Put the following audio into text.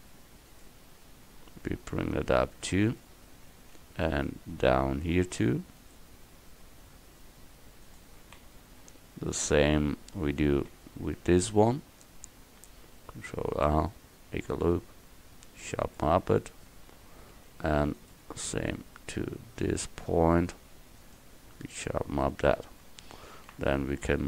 we bring it up too, and down here too. The same we do with this one. Control R, make a loop, sharpen up it, and same to this point, we sharpen up that. Then we can